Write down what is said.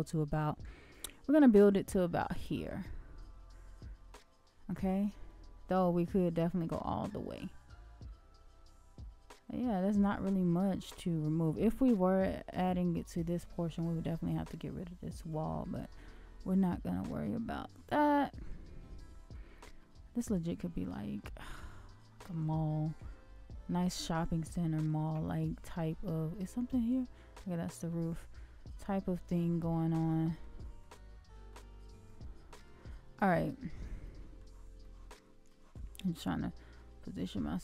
to about, we're gonna build it to about here. Okay, though we could definitely go all the way. But yeah, there's not really much to remove. If we were adding it to this portion, we would definitely have to get rid of this wall, but we're not gonna worry about that. This legit could be like a mall, nice shopping center mall like type of, is something here? Okay, that's the roof type of thing going on. All right, I'm just trying to position myself